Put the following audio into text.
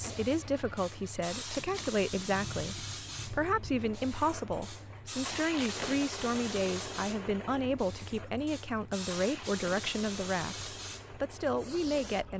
It is difficult, he said, to calculate exactly, perhaps even impossible, since during these 3 stormy days I have been unable to keep any account of the rate or direction of the raft. But still, we may get an